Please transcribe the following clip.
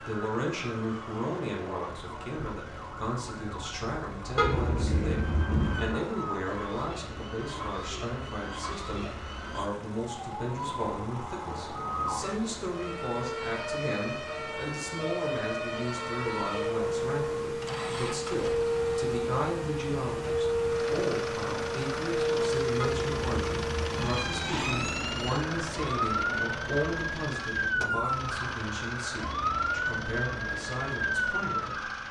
The Laurentian and Huronian rocks of Canada constitute a stratum 10 miles thick, and everywhere in the Alaska baseline stratified system are of the most stupendous volume and thickness. Semi-stormy falls act again, and the smaller mass begins to revive less rapidly. But still, to the eye of the geologist, all are acreage of sedimentary origin, roughly speaking, one in the same of all deposited at the bottom of the Ancient Sea, which compared with the size of its primary